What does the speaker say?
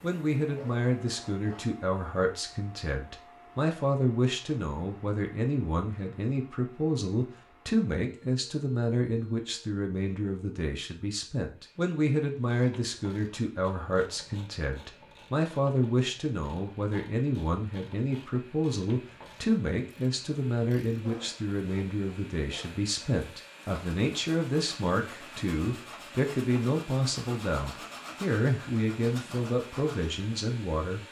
When we had admired the schooner to our heart's content, my father wished to know whether any one had any proposal to make as to the manner in which the remainder of the day should be spent. When we had admired the schooner to our heart's content, my father wished to know whether any one had any proposal to make as to the manner in which the remainder of the day should be spent. Of the nature of this Mark II, there could be no possible doubt. Here we again filled up provisions and water